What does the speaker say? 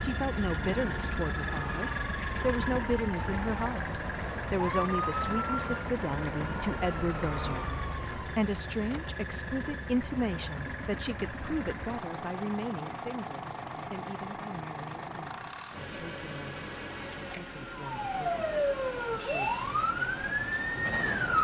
She felt no bitterness toward her father. There was no bitterness in her heart. There was only the sweetness of fidelity to Edward Rosener, and a strange, exquisite intimation that she could prove it better by remaining single than even by marrying him. Please be warned, the teaching floor is slippery. I'm sure you can use further.